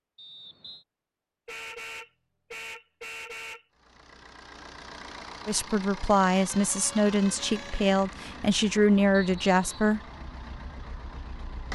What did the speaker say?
Whispered reply as Mrs. Snowdon's cheek paled and she drew nearer to Jasper.